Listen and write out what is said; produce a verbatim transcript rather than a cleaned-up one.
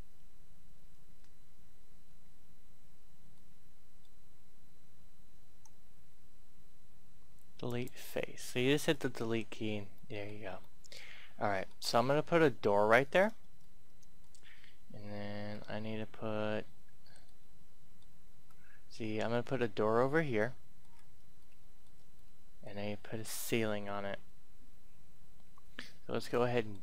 Delete face. So you just hit the delete key and there you go. Alright, so I'm going to put a door right there. And then I need to put... See, I'm going to put a door over here. And I put a ceiling on it. So let's go ahead and